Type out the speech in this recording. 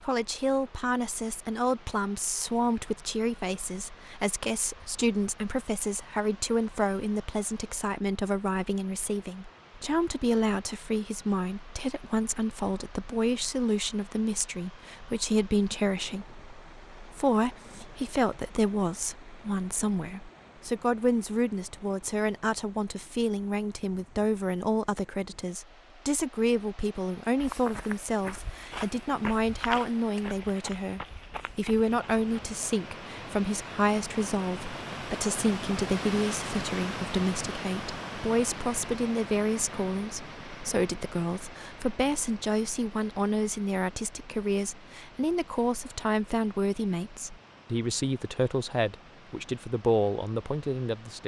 College Hill, Parnassus and Old Plum swarmed with cheery faces as guests, students and professors hurried to and fro in the pleasant excitement of arriving and receiving. Charmed to be allowed to free his mind, Ted at once unfolded the boyish solution of the mystery which he had been cherishing. For he felt that there was one somewhere. Sir Godwin's rudeness towards her and utter want of feeling ranged him with Dover and all other creditors. Disagreeable people who only thought of themselves and did not mind how annoying they were to her, if he were not only to sink from his highest resolve, but to sink into the hideous flattery of domestic hate. Boys prospered in their various callings, so did the girls, for Bess and Josie won honours in their artistic careers, and in the course of time found worthy mates. He received the turtle's head, which did for the ball on the pointed end of the stick.